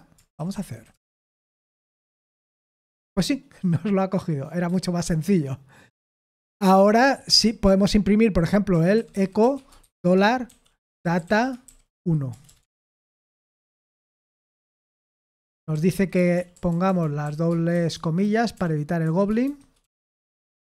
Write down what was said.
vamos a hacer. Pues sí, nos lo ha cogido. Era mucho más sencillo. Ahora sí podemos imprimir, por ejemplo, el echo $data 1. Nos dice que pongamos las dobles comillas para evitar el goblin.